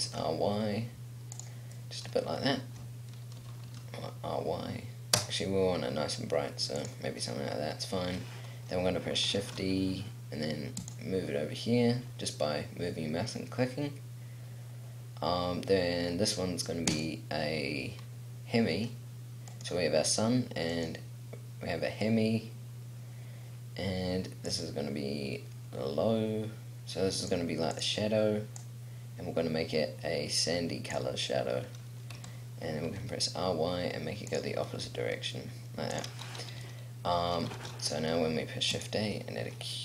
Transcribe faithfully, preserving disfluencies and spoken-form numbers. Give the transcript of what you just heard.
R Y, just a bit like that. R Y. Actually, we want it nice and bright, so maybe something like that's fine. Then we're going to press Shift D and then move it over here just by moving your mouse and clicking. Um, then this one's going to be a Hemi. So we have our sun and we have a Hemi, and this is going to be low. So this is going to be like a shadow, and we're going to make it a sandy color shadow. And then we can press R Y and make it go the opposite direction, like that. Um, so now when we press Shift A and edit